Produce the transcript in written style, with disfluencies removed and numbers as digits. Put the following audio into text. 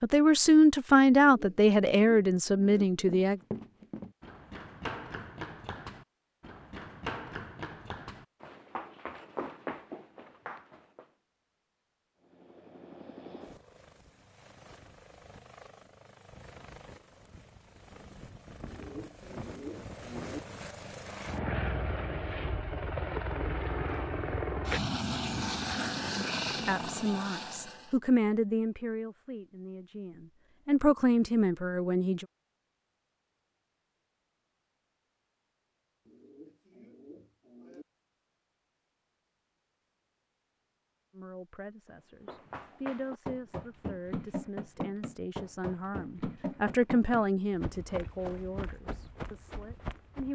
but they were soon to find out that they had erred in submitting to the Apsimarus, who commanded the imperial fleet in the Aegean, and proclaimed him emperor when he joined. Admiral predecessors. Theodosius III dismissed Anastasius unharmed, after compelling him to take holy orders. The slit